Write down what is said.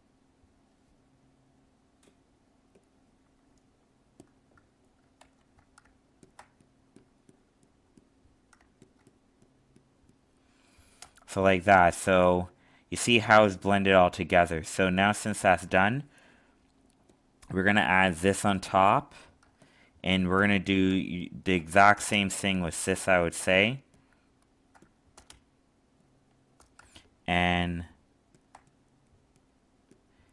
So like that. So you see how it's blended all together. So now since that's done, we're going to add this on top. And we're going to do the exact same thing with this, I would say. And